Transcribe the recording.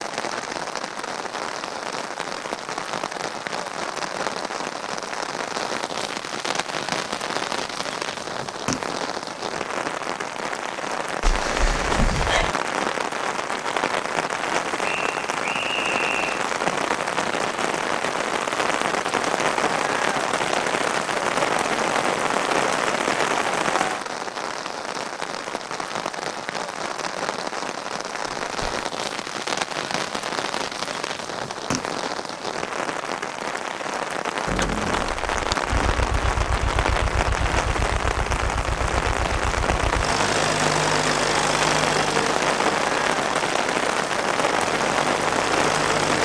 (no speech)